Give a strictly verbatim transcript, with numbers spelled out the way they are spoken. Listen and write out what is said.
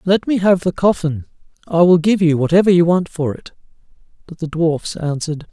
"Let me have the coffin. I will give you whatever you want for it." But the dwarfs answered,